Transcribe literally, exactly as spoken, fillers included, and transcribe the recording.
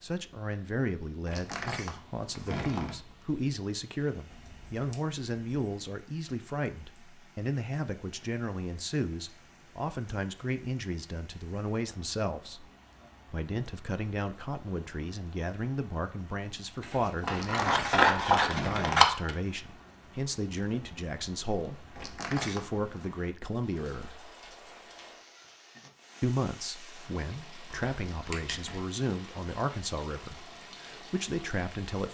Such are invariably led into the haunts of the thieves, who easily secure them. Young horses and mules are easily frightened, and in the havoc which generally ensues, oftentimes great injury is done to the runaways themselves. By dint of cutting down cottonwood trees and gathering the bark and branches for fodder, they manage to prevent them from dying of starvation. Hence they journeyed to Jackson's Hole, which is a fork of the great Columbia River. Two months, when trapping operations were resumed on the Arkansas River, which they trapped until it